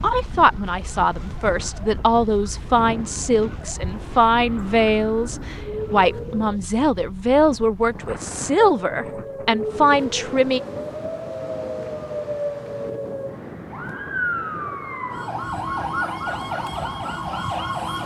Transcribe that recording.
I thought when I saw them first that all those fine silks and fine veils, why, Mademoiselle, their veils were worked with silver and fine trimming.